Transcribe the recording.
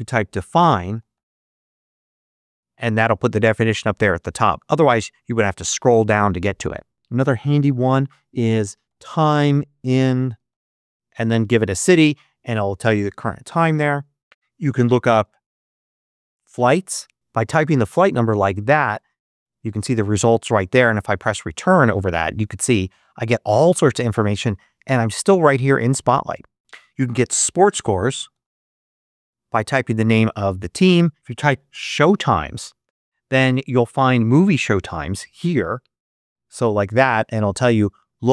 you type define, and that'll put the definition up there at the top. Otherwise, you would have to scroll down to get to it. Another handy one is time in, and then give it a city, and it'll tell you the current time there. You can look up flights. By typing the flight number like that, you can see the results right there. And if I press return over that, you could see I get all sorts of information, and I'm still right here in Spotlight. You can get sports scores by typing the name of the team. If you type show times, then you'll find movie show times here. So like that, and it'll tell you